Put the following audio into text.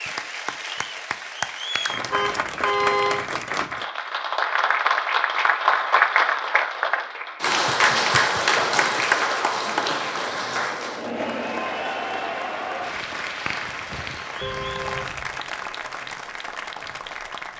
(no speech)